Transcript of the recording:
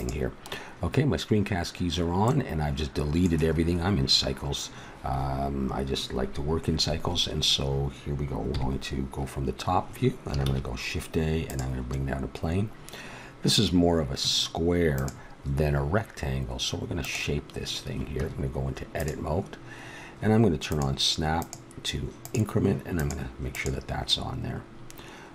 here. Okay, my screencast keys are on, and I've just deleted everything. I'm in cycles. I just like to work in cycles, and so here we go. We're going to go from the top view, and I'm going to go Shift A, and I'm going to bring down a plane. This is more of a square than a rectangle, so we're going to shape this thing here. I'm going to go into Edit Mode, and I'm going to turn on Snap to Increment, and I'm going to make sure that that's on there.